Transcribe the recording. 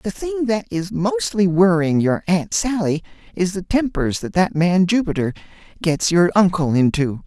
The thing that is mostly worrying your Aunt Sally is the tempers that man Jupiter gets your uncle into.